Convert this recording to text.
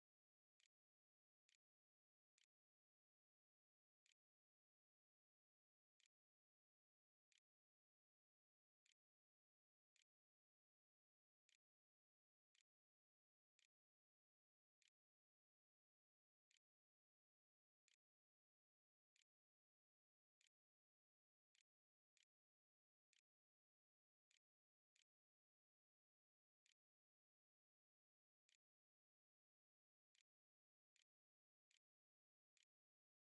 (no speech)